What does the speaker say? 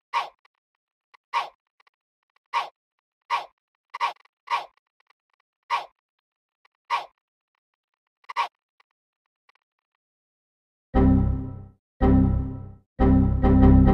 (no speech)